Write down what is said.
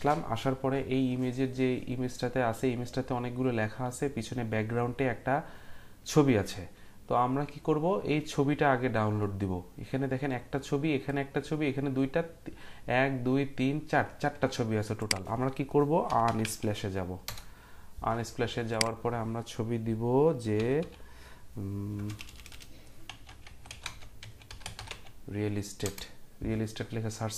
আসার পরে এই ইমেজের যে ইমেজটাতে আছে, ইমেজটাতে অনেকগুলো লেখা আছে, পিছনে ব্যাকগ্রাউন্ডে একটা ছবি আছে। তো আমরা কি করব, এই ছবিটা আগে ডাউনলোড দিব। এখানে দেখেন একটা ছবি, এখানে একটা ছবি, এখানে দুইটা, 1 2 3 4 4টা ছবি আছে টোটাল। আমরা কি করব, আনস্প্ল্যাশে যাব। আনস্প্ল্যাশে যাওয়ার পরে আমরা ছবি দিব যে রিয়েল এস্টেট লিখে সার্চ